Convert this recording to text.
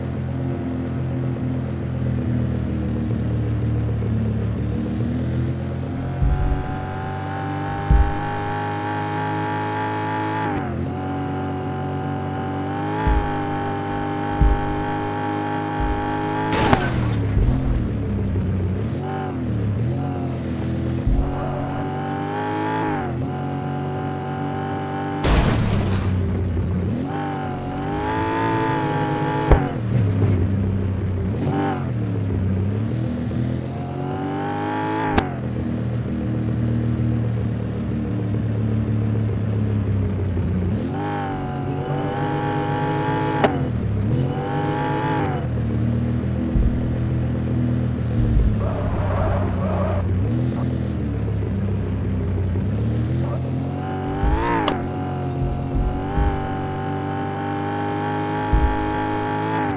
(no speech)